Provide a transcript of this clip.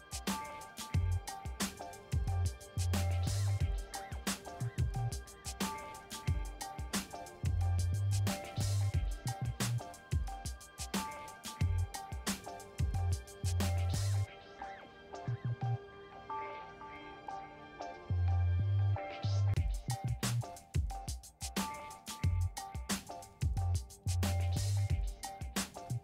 (no speech)